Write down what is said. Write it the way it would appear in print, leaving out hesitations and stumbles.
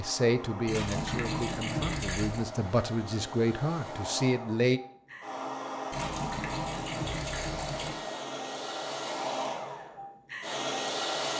Say to be inaccurately confronted with Mr. Butteridge's great heart, to see it laid.